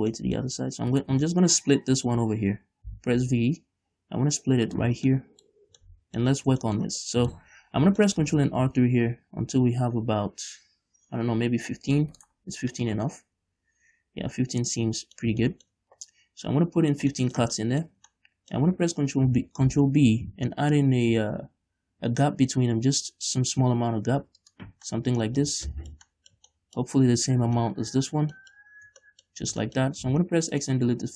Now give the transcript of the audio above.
way to the other side. So I'm just going to split this one over here. Press V. I want to split it right here. And let's work on this. So I'm going to press Ctrl and R3 here until we have about, I don't know, maybe 15. Is 15 enough? Yeah, 15 seems pretty good. So I'm going to put in 15 cuts in there. I'm going to press Ctrl B and add in a gap between them, just some small amount of gap, something like this. Hopefully the same amount as this one, just like that. So I'm going to press X and delete this